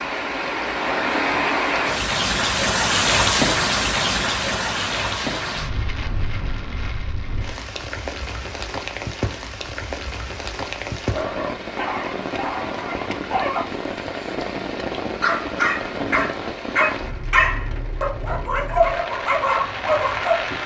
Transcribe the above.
(no speech)